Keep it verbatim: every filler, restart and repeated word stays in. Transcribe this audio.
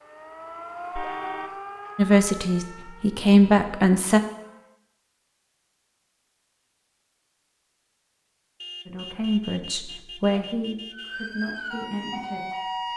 Universities, he came back and said, Cambridge, where he could not be entered.